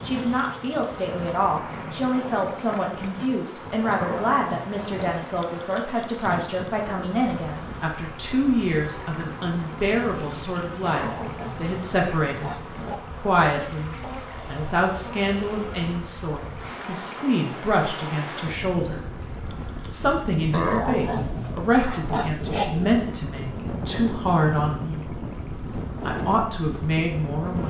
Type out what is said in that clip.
She did not feel stately at all. She only felt somewhat confused, and rather glad that Mr. Dennis Oglethorpe had surprised her by coming in again. After 2 years of an unbearable sort of life, they had separated, quietly, and without scandal of any sort. His sleeve brushed against her shoulder. Something in his face arrested the answer she meant to make, too hard on me. I ought to have made more away.